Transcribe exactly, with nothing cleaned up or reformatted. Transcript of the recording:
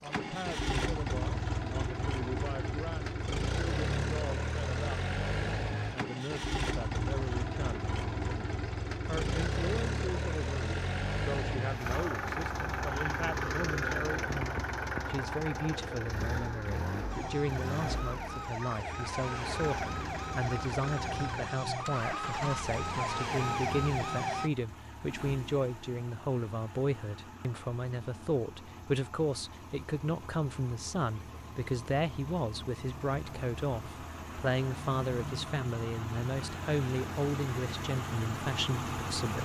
On the pad Boulevard, on the newly revived ranch, children and dogs fed about, and the nurses sat merrily chatting. Her influence is overrated, though she has no existence but in that momentary moment. She is very beautiful in her memory, but during the last months of her life we seldom saw her, and the desire to keep the house quiet for her sake must have been the beginning of that freedom which we enjoyed during the whole of our boyhood. From I never thought, but of course it could not come from the sun, because there he was with his bright coat off, playing the father of his family in their most homely old English gentleman fashion possible.